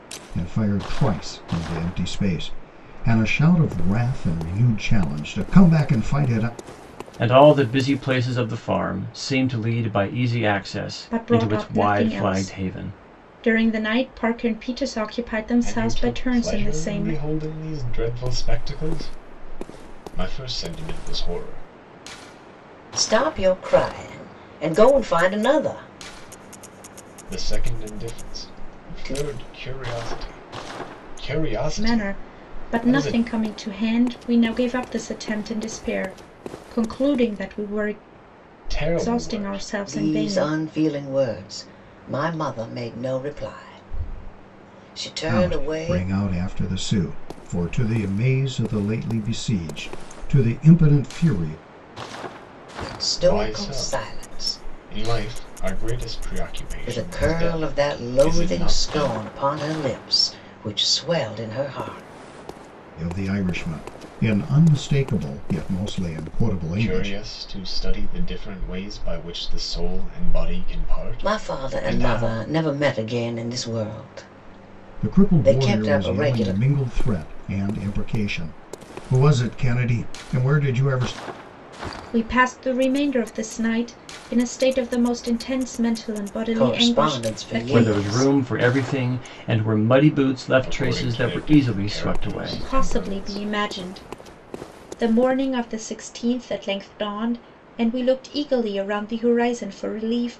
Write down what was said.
and fired twice into empty space, and a shout of wrath and renewed challenge to come back and fight it up. And all the busy places of the farm seemed to lead by easy access into its wide-flagged haven. During the night, Parker and Peters occupied themselves by turns in the same... beholding these dreadful spectacles? My first sentiment was horror. Stop your crying and go and find another. The second, indifference. The third, curiosity. Curiosity? Manner, but nothing coming to hand, we now gave up this attempt in despair, concluding that we were exhausting ourselves in vain. These unfeeling words. My mother made no reply. She turned away. Rang out after the Sioux, for to the amaze of the lately besieged, to the impotent fury, stoical silence. In life, our greatest preoccupation with a curl of that loathing scorn upon her lips, which swelled in her heart. Of the Irishman, in unmistakable, yet mostly unquotable English. Curious to study the different ways by which the soul and body can part. My father and mother never met again in this world. The crippled warrior was yelling a mingled threat and imprecation. Who was it, Kennedy? And where did you ever... We passed the remainder of this night in a state of the most intense mental and bodily anguish, where there was room for everything, and where muddy boots left traces that were easily swept away. Possibly be imagined. The morning of the 16th at length dawned, and we looked eagerly around the horizon for relief,